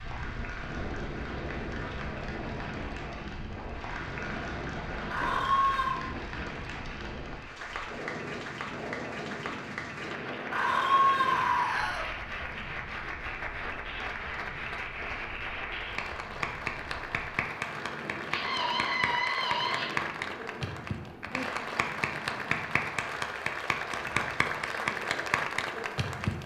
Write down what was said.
(no speech)